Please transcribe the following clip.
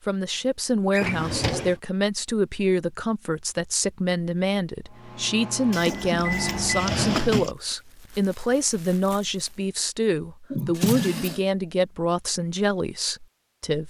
From the ships and warehouses there commenced to appear the comforts that sick men demanded: sheets and nightgowns, socks and pillows. In the place of the nauseous beef stew, the wounded began to get broths and jellies.